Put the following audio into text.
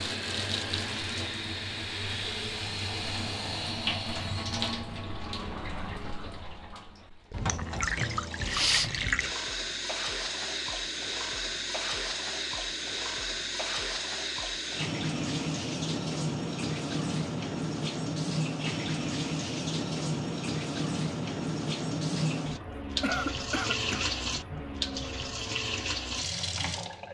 (no speech)